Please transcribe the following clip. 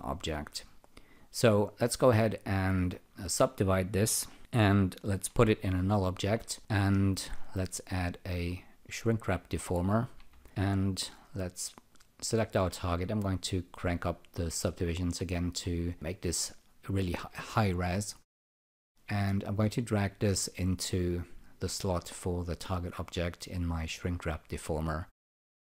object. So let's go ahead and subdivide this, and let's put it in a null object, and let's add a shrink wrap deformer, and let's select our target. I'm going to crank up the subdivisions again to make this really high res, and I'm going to drag this into the slot for the target object in my shrink wrap deformer.